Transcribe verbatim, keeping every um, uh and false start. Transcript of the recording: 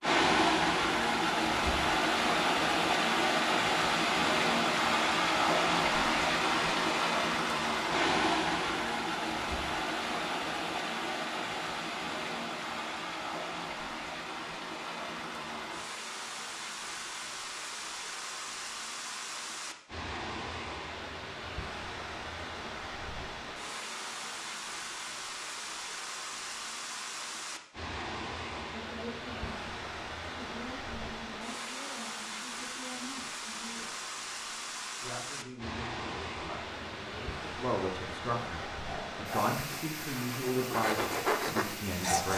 Well, which is structure. John fifty-two usually requires six p m to break.